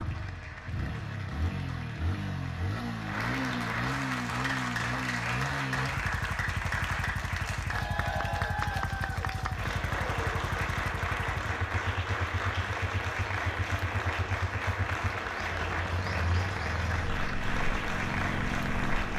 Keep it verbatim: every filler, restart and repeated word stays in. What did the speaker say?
(no speech)